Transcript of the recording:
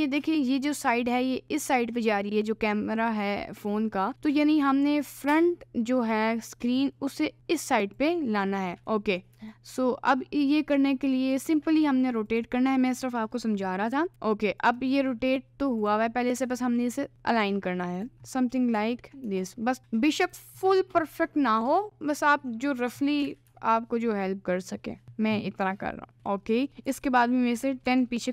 ये देखिए ये जो साइड है ये इस साइड पे जा रही है जो कैमरा है फोन का, तो यानी हमने फ्रंट जो है स्क्रीन उसे इस साइड पे लाना है। ओके सो अब ये करने के लिए सिंपली हमने रोटेट करना है, मैं सिर्फ आपको समझा रहा था। ओके अब ये रोटेट तो हुआ है पहले से, बस हमने इसे अलाइन करना है समथिंग लाइक दिस। बस बेशक फुल परफेक्ट ना हो, बस आप जो रफली आपको जो हेल्प कर सके, मैं इतना कर रहा हूँ। ओके इसके बाद में मैं इसे 10 पीछे